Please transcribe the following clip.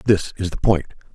This is the point.